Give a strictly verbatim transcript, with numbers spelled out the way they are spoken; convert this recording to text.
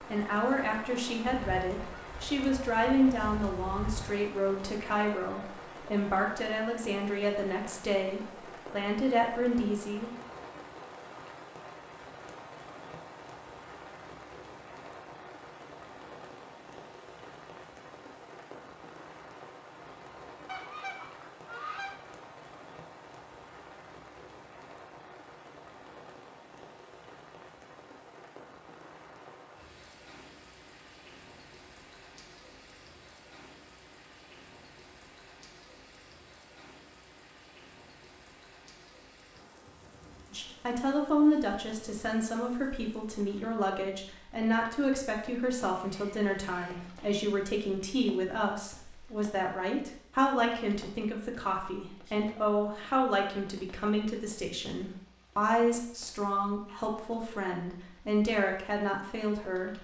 An hour after she had read it, she was driving down the long straight road to Cairo, embarked at Alexandria the next day, landed at Brindisi, I telephoned the Duchess to send some of her people to meet your luggage and not to expect you herself until dinner time, as you were taking tea with us. Was that right? How like him to think of the coffee, and oh, how like him to be coming to the station. Wise, strong, helpful friend, and Derek had not failed her.